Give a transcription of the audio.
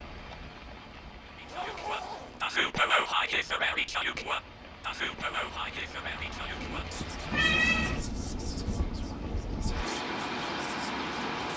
(no speech)